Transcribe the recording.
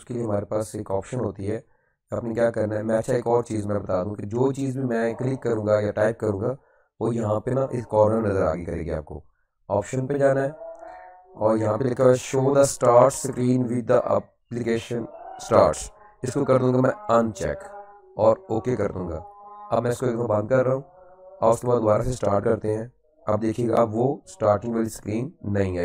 उसके लिए हमारे पास एक ऑप्शन होती है, आपने क्या करना है, मैं अच्छा एक और चीज़ मैं बता दूं कि जो चीज़ भी मैं क्लिक करूंगा या टाइप करूंगा वो यहाँ पे ना इस कॉर्नर नज़र आगे करेगी। आपको ऑप्शन पे जाना है और यहाँ पे लिखा हुआ है show the start screen with the application starts, इसको कर दूंगा मैं अनचेक और ओके कर दूंगा। अब मैं इसको एकदम बंद कर रहा हूँ और उसके बाद दोबारा से स्टार्ट करते हैं। अब देखिएगा अब वो स्टार्टिंग वाली स्क्रीन नहीं आई।